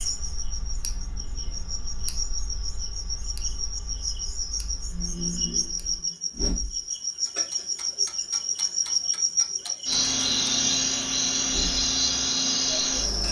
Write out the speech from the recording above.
(no speech)